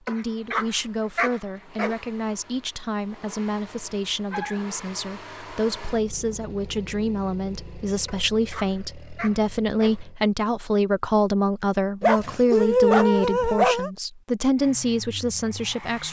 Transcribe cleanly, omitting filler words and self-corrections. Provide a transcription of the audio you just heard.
Indeed, we should go further and recognize each time as a manifestation of the dream censor those places at which a dream element is especially faint, indefinitely and doubtfully recalled among other, more clearly delineated portions. The tendencies which the censorship acts